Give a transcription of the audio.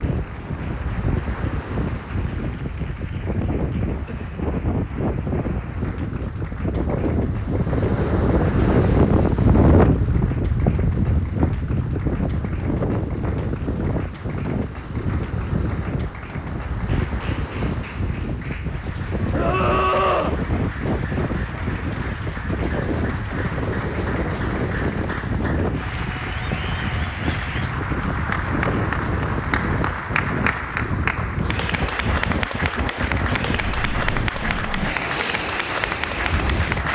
(no speech)